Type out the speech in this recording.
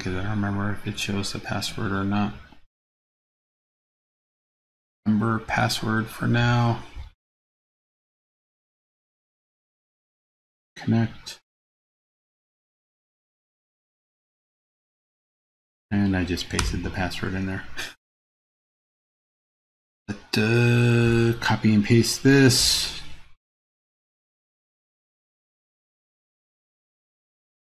because I don't remember if it shows the password or not. Remember password for now. Connect. And I just pasted the password in there. But copy and paste this.